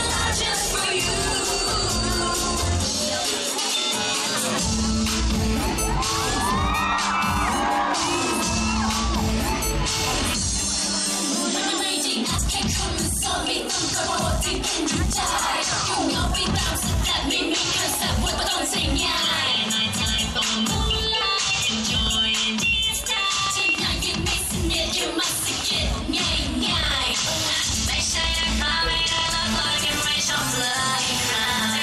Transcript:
(no speech)